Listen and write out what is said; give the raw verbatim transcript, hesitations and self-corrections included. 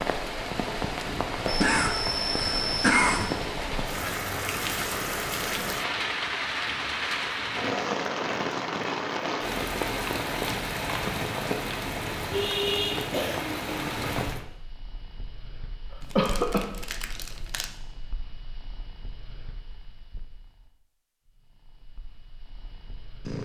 (no speech)